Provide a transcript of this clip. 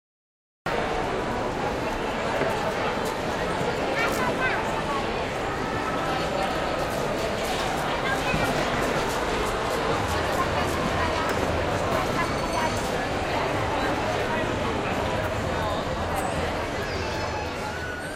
(no speech)